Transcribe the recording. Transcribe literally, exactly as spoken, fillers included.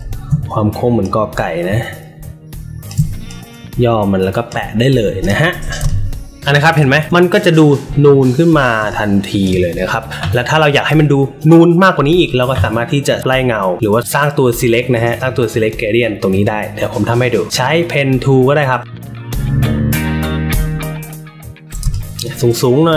ความโค้งเหมือนกอไก่นะย่อมันแล้วก็แปะได้เลยนะฮะอันนะครับเห็นไหมมันก็จะดูนูนขึ้นมาทันทีเลยนะครับและถ้าเราอยากให้มันดูนูนมากกว่านี้อีกเราก็สามารถที่จะไล่เงาหรือว่าสร้างตัว select นะฮะสร้างตัว select gradient ตรงนี้ได้เดี๋ยวผมทำให้ดูใช้ pen tool ก็ได้ครับสูงๆหน่อย